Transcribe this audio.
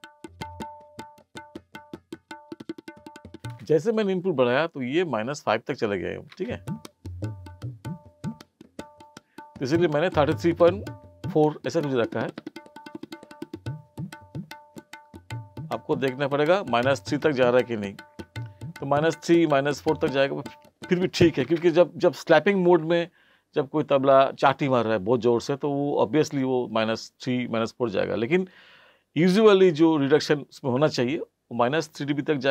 जैसे मैंने इनपुट बढ़ाया तो ये -5 तक चले गए, ठीक है। तो इसलिए मैंने 33.4 ऐसा कुछ रखा है। आपको देखना पड़ेगा -3 तक जा रहा है कि नहीं। तो -3 -4 तक जाएगा फिर भी ठीक है, क्योंकि जब स्लैपिंग मोड में जब कोई तबला चाटी मार रहा है बहुत ज़ोर से, तो वो ऑब्वियसली वो -3 -4 जाएगा। लेकिन यूजुअली जो रिडक्शन उसमें होना चाहिए वो -3 dB तक